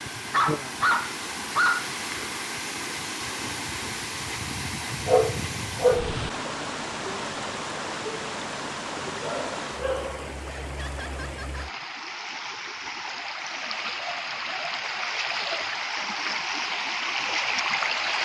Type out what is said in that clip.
(no speech)